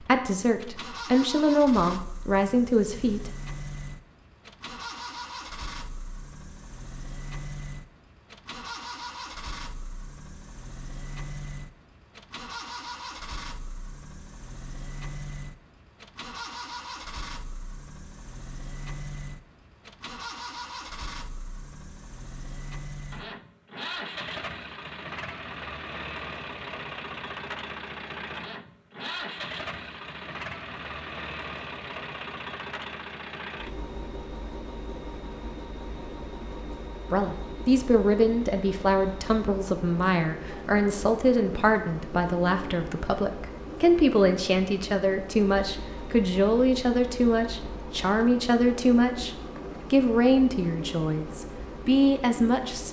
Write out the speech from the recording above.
At dessert, M. Gillenormand, rising to his feet, these beribboned and beflowered tumbrils of mire are insulted and pardoned by the laughter of the public. Can people enchant each other too much, cajole each other too much, charm each other too much? Give rein to your joys. Be as much